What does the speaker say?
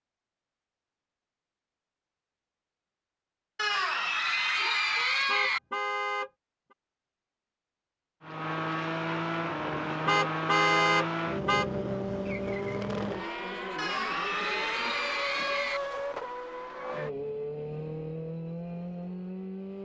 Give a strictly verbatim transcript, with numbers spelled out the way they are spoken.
(no speech)